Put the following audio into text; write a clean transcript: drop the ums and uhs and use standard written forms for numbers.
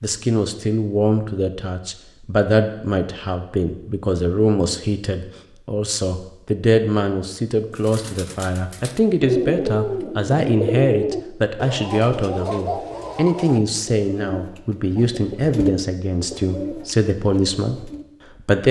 The skin was still warm to the touch, but that might have been because the room was heated. Also, the dead man was seated close to the fire. I think it is better, as I inherit, that I should be out of the room. Anything you say now would be used in evidence against you, said the policeman. But then